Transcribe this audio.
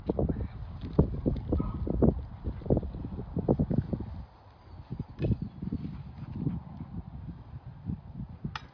(no speech)